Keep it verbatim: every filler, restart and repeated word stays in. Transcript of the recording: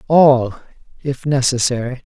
all if necessary.